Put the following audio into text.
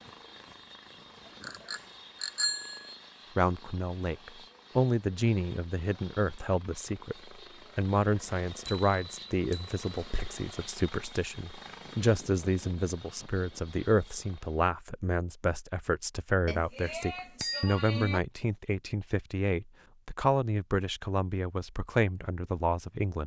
Round Quesnel Lake. Only the genie of the hidden earth held the secret, and modern science derides the invisible pixies of superstition, just as these invisible spirits of the earth seem to laugh at man's best efforts to ferret out their secrets. November 19, 1858, the colony of British Columbia was proclaimed under the laws of England.